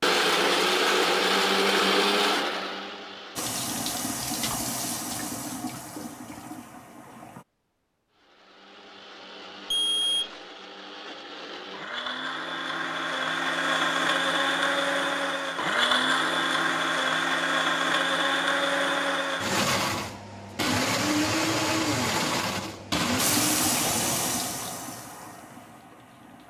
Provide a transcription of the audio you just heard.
(no speech)